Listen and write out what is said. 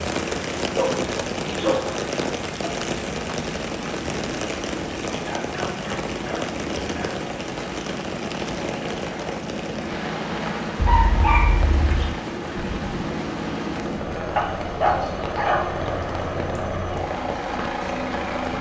(no speech)